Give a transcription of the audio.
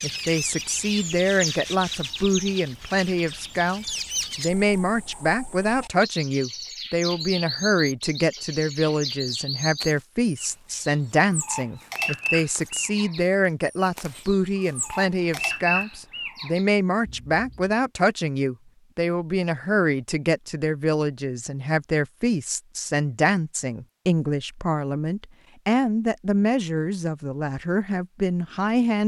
If they succeed there and get lots of booty and plenty of scalps, they may march back without touching you. They will be in a hurry to get to their villages and have their feasts and dancing. If they succeed there and get lots of booty and plenty of scalps, they may march back without touching you. They will be in a hurry to get to their villages and have their feasts and dancing. English Parliament, and that the measures of the latter have been high-handed